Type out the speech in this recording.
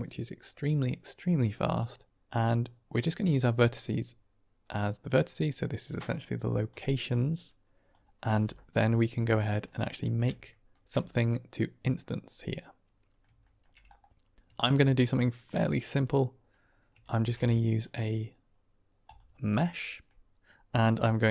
which is extremely fast. And we're just going to use our vertices as the vertices. So this is essentially the locations. And then we can go ahead and actually make something to instance here. I'm going to do something fairly simple. I'm just going to use a mesh, and I'm going